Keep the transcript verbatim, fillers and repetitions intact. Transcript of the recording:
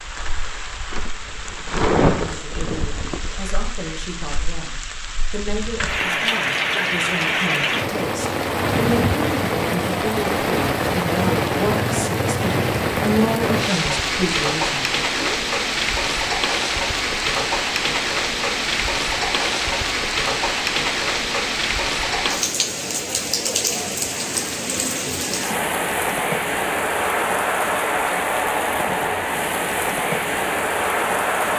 As often as she thought well, the measure of control that was in the hand place, the measure of the works, so to speak, and more than things visually.